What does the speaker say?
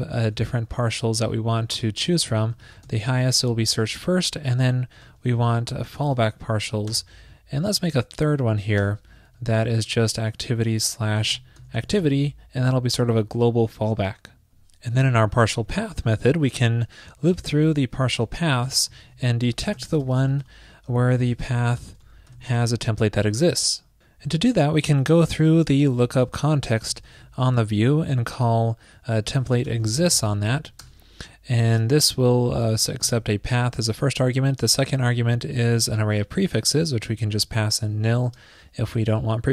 different partials that we want to choose from. The highest will be searched first, and then we want fallback partials. And let's make a third one here that is just activity/activity, and that'll be sort of a global fallback. And then in our partial path method, we can loop through the partial paths and detect the one where the path has a template that exists. And to do that, we can go through the lookup context on the view and call template exists on that. And this will accept a path as a first argument. The second argument is an array of prefixes, which we can just pass in nil if we don't want prefixes.